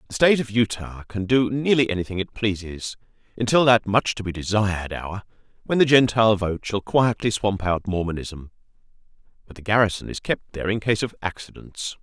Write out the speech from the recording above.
The state of Utah can do nearly anything it pleases, until that much-to-be-desired hour, when the Gentile vote shall quietly swamp out Mormonism. But the garrison is kept there in case of accidents.